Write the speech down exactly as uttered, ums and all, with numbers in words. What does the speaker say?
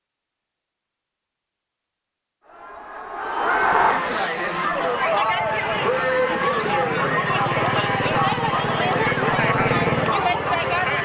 (no speech)